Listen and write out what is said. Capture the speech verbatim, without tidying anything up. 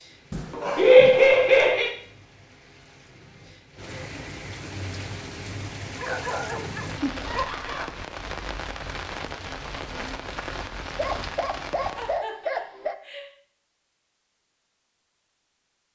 (no speech)